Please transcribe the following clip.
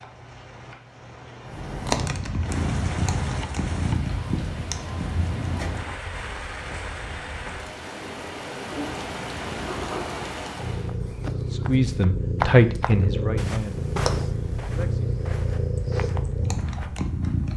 Squeezed them tight in his right hand.